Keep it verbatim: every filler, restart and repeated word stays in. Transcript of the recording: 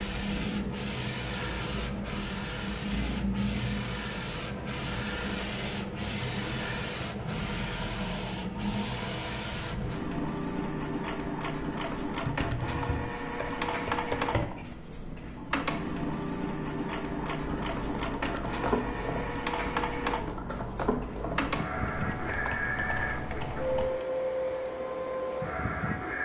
(no speech)